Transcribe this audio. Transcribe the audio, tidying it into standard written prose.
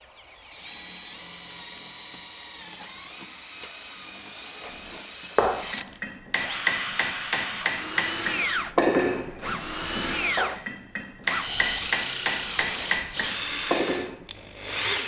(no speech)